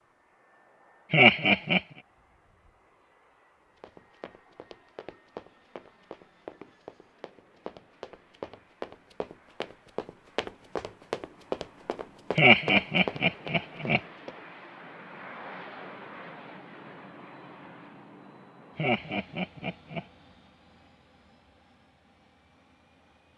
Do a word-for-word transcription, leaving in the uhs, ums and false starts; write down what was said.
(no speech)